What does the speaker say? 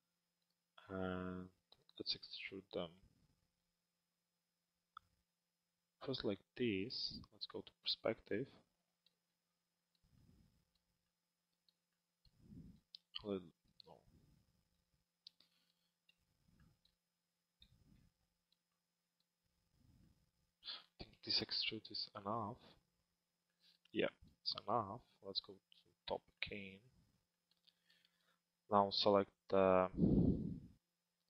and let's extrude them. First like this, let's go to perspective. I think this extrude is enough. Yeah, it's enough. Let's go to top again. Now select the